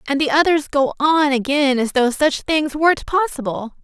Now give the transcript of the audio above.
And the others go on again as though such things weren't possible.